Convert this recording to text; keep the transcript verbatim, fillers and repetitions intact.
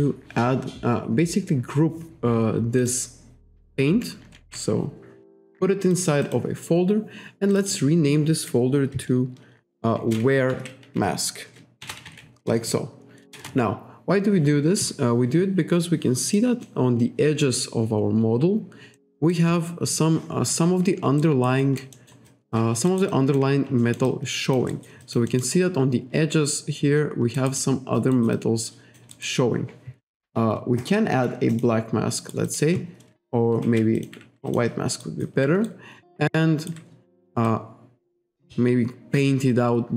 to add, uh, basically group uh, this paint. So put it inside of a folder, and let's rename this folder to uh, wear mask, like so. Now, why do we do this? Uh, we do it because we can see that on the edges of our model, we have some uh, some of the underlying uh, some of the underlying metal showing. So we can see that on the edges here, we have some other metals showing. Uh, we can add a black mask, let's say, or maybe a white mask would be better, and uh, maybe paint it out